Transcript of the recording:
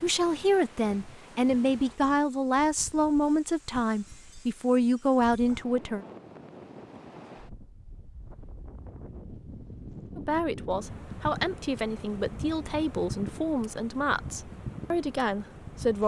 You shall hear it then, and it may beguile the last slow moments of time before you go out into eternity. How bare it was, how empty of anything but deal tables and forms and mats. "Read again," said Ron.